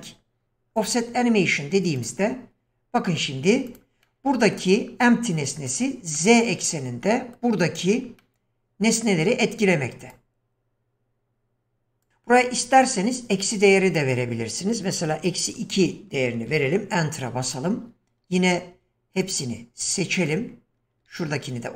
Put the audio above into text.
offset animation dediğimizde bakın şimdi buradaki empty nesnesi z ekseninde buradaki nesneleri etkilemekte. Buraya isterseniz eksi değeri de verebilirsiniz. Mesela eksi 2 değerini verelim. Enter'a basalım. Yine hepsini seçelim. Şuradakini de